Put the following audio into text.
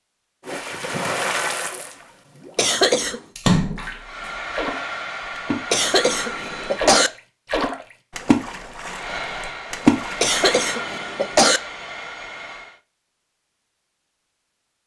(no speech)